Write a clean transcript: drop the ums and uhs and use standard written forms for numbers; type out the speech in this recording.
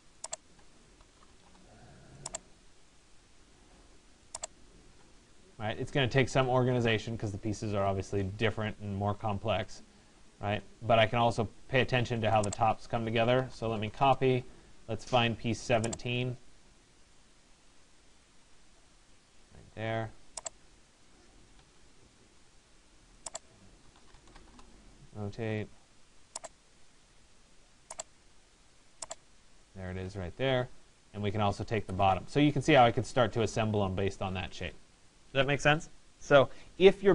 Right? It's going to take some organization because the pieces are obviously different and more complex. Right? But I can also pay attention to how the tops come together. So let me copy. Let's find piece 17. Right there. Rotate. There it is right there. And we can also take the bottom. So you can see how I could start to assemble them based on that shape. Does that make sense? So if you're